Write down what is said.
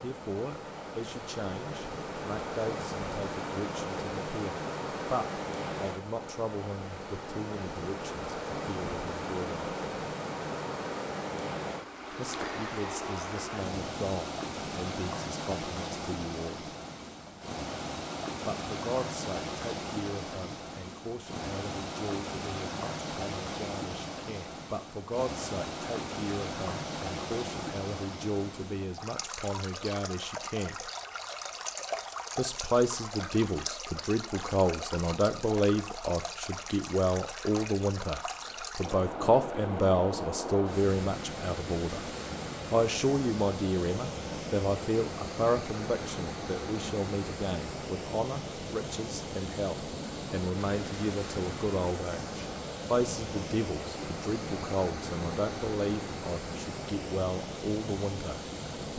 Therefore, as you change, make dates and take a correction to the pair. But I will not trouble him with too many corrections, for fear of his boredom. Mr. Edwards is this moment gone, and begs his compliments to you all. But for God's sake take care of him, and caution our little Jill to be as much upon the ground as she can. But for God's sake take care of him, and caution our little Jill to be as much upon her guard as she can. This place is the devil's, the dreadful colds, and I don't believe I should get well all the winter, for both cough and bowels are still very much out of order. I assure you, my dear Emma, that I feel a thorough conviction that we shall meet again, with honour, riches, and health, and remain together till a good old age. This place is the devil's, the dreadful colds, and I don't believe I should get well all the winter,